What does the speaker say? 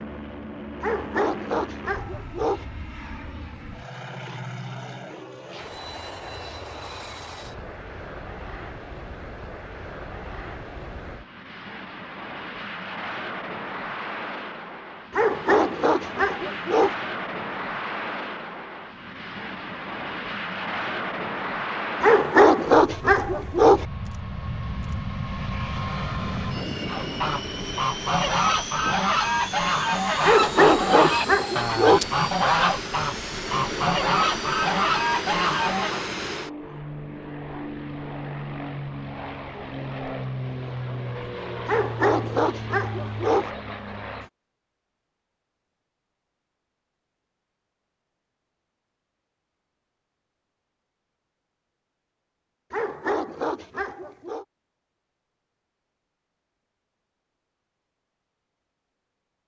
(no speech)